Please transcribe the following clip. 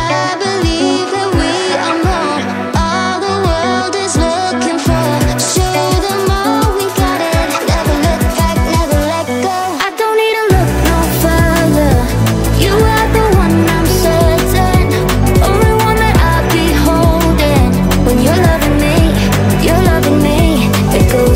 I believe that we are more, all the world is looking for. Show them all we got it. Never look back, never let go. I don't need to look no further. You are the one I'm certain, only one that I'll be holding. When you're loving me, it goes